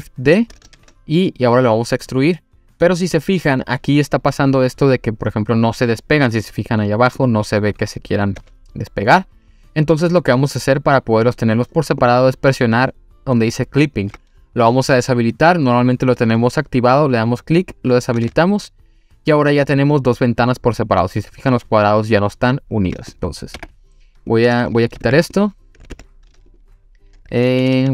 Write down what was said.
D y ahora lo vamos a extruir. Pero si se fijan, aquí está pasando esto de que, por ejemplo, no se despegan. Si se fijan ahí abajo, no se ve que se quieran despegar. Entonces lo que vamos a hacer para poderlos tenerlos por separado es presionar donde dice clipping. Lo vamos a deshabilitar. Normalmente lo tenemos activado. Le damos clic, lo deshabilitamos. Y ahora ya tenemos dos ventanas por separado. Si se fijan, los cuadrados ya no están unidos. Entonces voy a quitar esto.